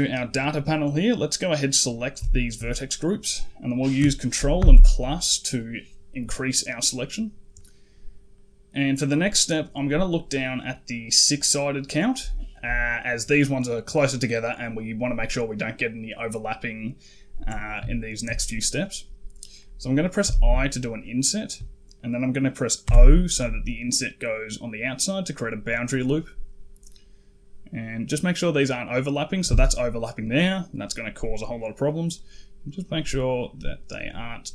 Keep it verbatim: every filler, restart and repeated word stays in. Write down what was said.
Our data panel here, let's go ahead and select these vertex groups, and then we'll use Control and plus to increase our selection. And for the next step, I'm going to look down at the six-sided count, uh, as these ones are closer together and we want to make sure we don't get any overlapping uh, in these next few steps. So I'm going to press I to do an inset, and then I'm going to press O so that the inset goes on the outside to create a boundary loop. And just make sure these aren't overlapping, so that's overlapping there, and that's going to cause a whole lot of problems. Just make sure that they aren't